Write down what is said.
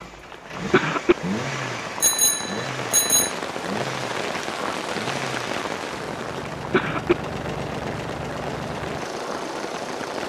(no speech)